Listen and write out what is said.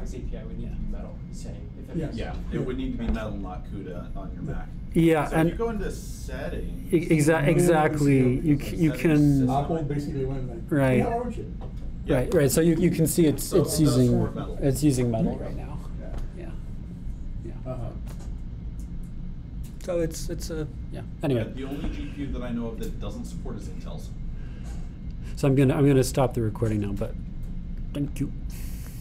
This API would need to be metal, saying if it it would need to be metal, not CUDA on your Mac. Yeah, so and if you go into settings. Exactly. You can. Apple basically went like right. Right. So you can see it's using metal right now. So it's a Anyway. The only GPU that I know of that doesn't support is Intel's. So I'm gonna stop the recording now, but thank you.